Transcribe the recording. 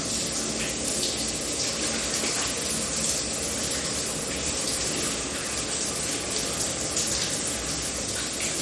(no speech)